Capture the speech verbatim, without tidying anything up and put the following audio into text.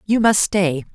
You must stay.